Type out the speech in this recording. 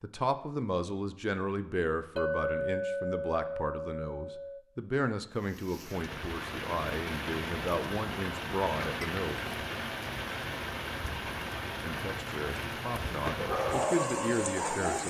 The top of the muzzle is generally bare for about an inch from the black part of the nose, the bareness coming to a point towards the eye and being about 1 inch broad at the nose. In texture as the top knot, which gives the ear the appearance